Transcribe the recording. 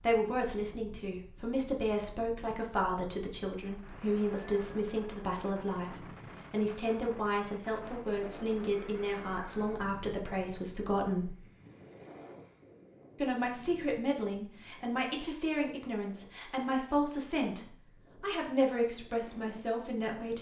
They were worth listening to, for Mr. Bear spoke like a father to the children whom he was dismissing to the battle of life, and his tender, wise, and helpful words lingered in their hearts long after the praise was forgotten. Of my secret meddling, and my interfering ignorance, and my false assent. I have never expressed myself in that way to